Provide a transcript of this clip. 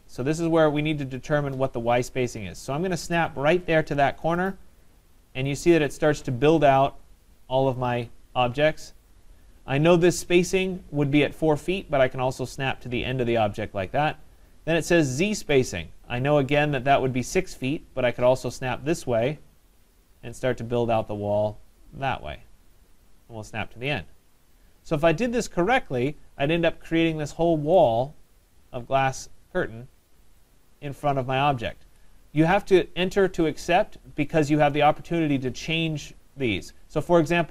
So this is where we need to determine what the Y spacing is. So I'm going to snap right there to that corner, and you see that it starts to build out all of my objects. I know this spacing would be at 4 feet, but I can also snap to the end of the object like that. Then it says Z spacing. I know again that that would be 6 feet, but I could also snap this way and start to build out the wall that way. And we'll snap to the end. So if I did this correctly, I'd end up creating this whole wall of glass curtain in front of my object. You have to enter to accept because you have the opportunity to change these. So for example,